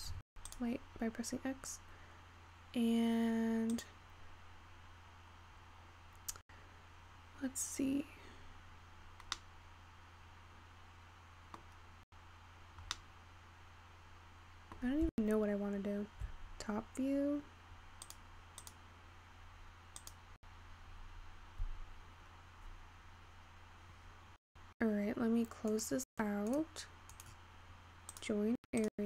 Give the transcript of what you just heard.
light by pressing X, and let's see. I don't even know what I want to do. Top view. Alright, let me close this out. Join area.